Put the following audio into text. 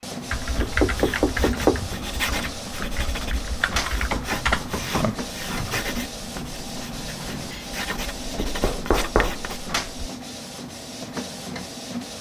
(no speech)